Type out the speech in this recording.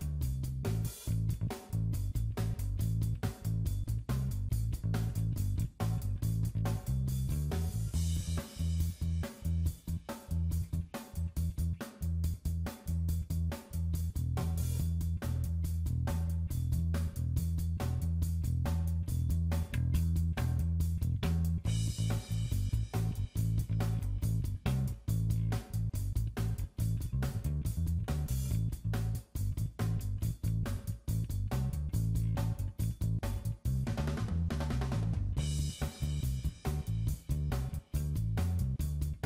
(no speech)